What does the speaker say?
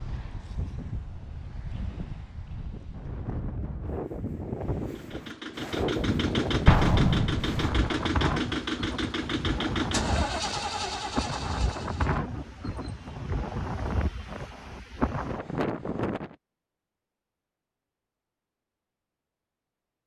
(no speech)